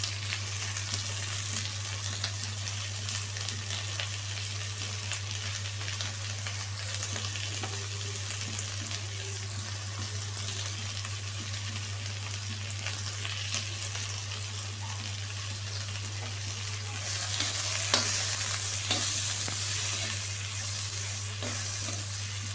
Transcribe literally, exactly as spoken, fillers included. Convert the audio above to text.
(no speech)